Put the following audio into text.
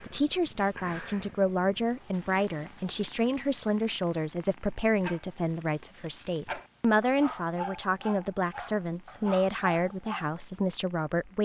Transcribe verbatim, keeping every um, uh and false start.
The teacher's dark eyes seemed to grow larger and brighter, and she strained her slender shoulders as if preparing to defend the rights of her state. Her mother and father were talking of the black servants whom they had hired with the house of Mister Robert Waite.